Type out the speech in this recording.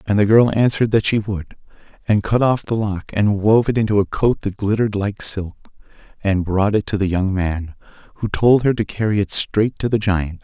And the girl answered that she would, and cut off the lock, and wove it into a coat that glittered like silk, and brought it to the young man, who told her to carry it straight to the giant.